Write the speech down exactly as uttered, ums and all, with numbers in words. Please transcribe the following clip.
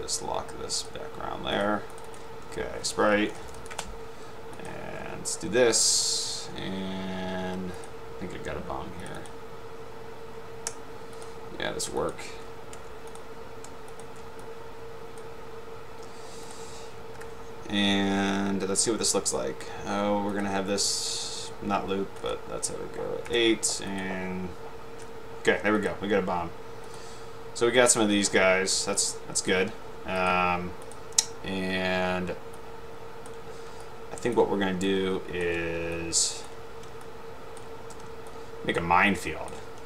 Just lock this background there. Okay, Sprite. And let's do this. And I think I got a bomb here. Yeah, this will work. And let's see what this looks like. Oh, we're gonna have this not loop, but that's how we go. Eight and okay, there we go. We got a bomb. So we got some of these guys. That's that's good. Um, and I think what we're gonna do is make a minefield.